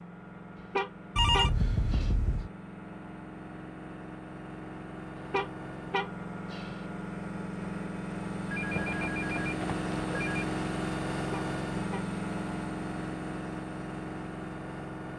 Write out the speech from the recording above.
(no speech)